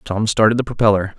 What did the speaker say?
Tom started the propeller.